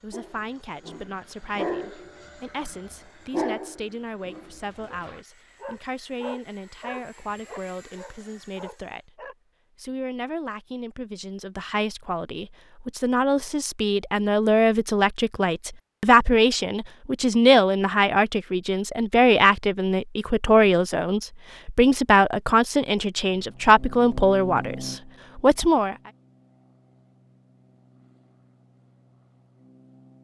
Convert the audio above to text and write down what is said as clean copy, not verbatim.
It was a fine catch, but not surprising. In essence, these nets stayed in our wake for several hours, incarcerating an entire aquatic world in prisons made of thread. So we were never lacking in provisions of the highest quality, which the Nautilus's speed and the allure of its electric light, evaporation, which is nil in the high Arctic regions and very active in the equatorial zones, brings about a constant interchange of tropical and polar waters. What's more,